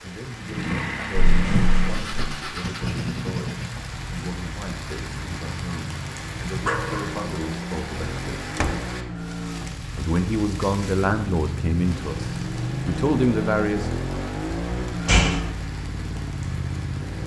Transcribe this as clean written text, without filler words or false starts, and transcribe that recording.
But when he was gone, the landlord came in to us. We told him the various